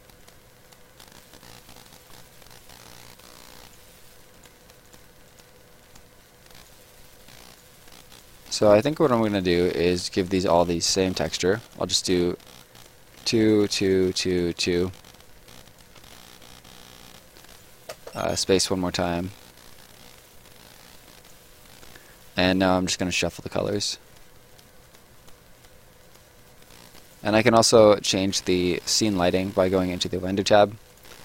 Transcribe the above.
So I think what I'm going to do is give these all the same texture. I'll just do 2, 2, 2, 2. Space one more time. And now I'm just going to shuffle the colors. And I can also change the scene lighting by going into the Render tab